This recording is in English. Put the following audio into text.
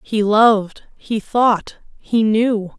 He loved, he thought, he knew.